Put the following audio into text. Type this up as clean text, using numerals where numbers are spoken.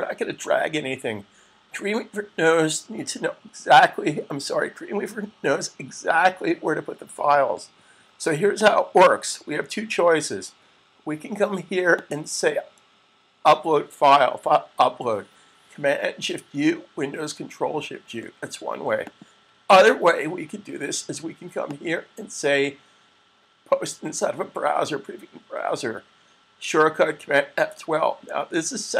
not going to drag anything. Dreamweaver knows Dreamweaver knows exactly where to put the files. So here's how it works. We have two choices. We can come here and say upload file upload. Command-Shift-U, Windows Control-Shift-U. That's one way. Other way we could do this is we can come here and say post inside of a browser, preview browser. Shortcut Command F12. Now this is